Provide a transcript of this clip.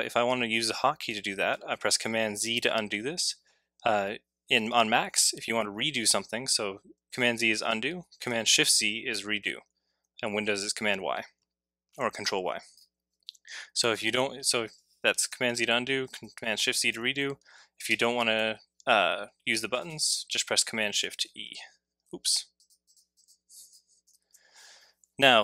If I want to use a hotkey to do that, I press Command Z to undo this. On Macs, if you want to redo something, so Command Z is undo, Command Shift Z is redo, and Windows is Command Y or Control Y. So if you don't, so that's Command Z to undo, Command Shift Z to redo. If you don't want to use the buttons, just press Command Shift E. Oops. Now,